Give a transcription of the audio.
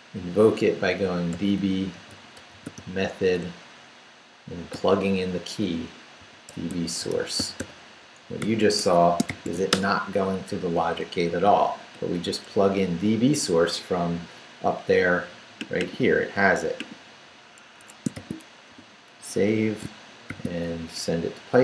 invoke it by going db method and plugging in the key db source. What you just saw is it not going through the logic gate at all, but we just plug in db source from up there right here. It has it. Save and send it to Python.